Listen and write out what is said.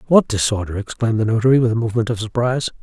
"What disorder?" exclaimed the notary, with a movement of surprise.